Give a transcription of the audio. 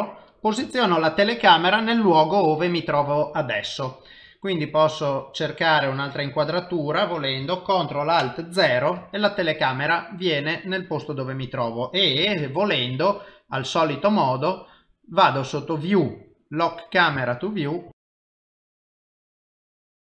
posiziono la telecamera nel luogo dove mi trovo adesso. Quindi posso cercare un'altra inquadratura volendo, CTRL ALT 0 e la telecamera viene nel posto dove mi trovo, e volendo al solito modo vado sotto View, Lock Camera to View